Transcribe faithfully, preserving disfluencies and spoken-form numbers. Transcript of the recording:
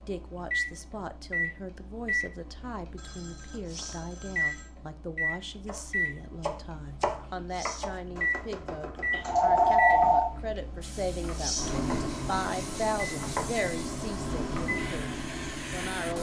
Dick watched the spot till he heard the voice of the tide between the piers die down, like the wash of the sea at low tide. On that Chinese pig boat, our captain got credit for saving about fifty-five thousand very seasick little pigs. When our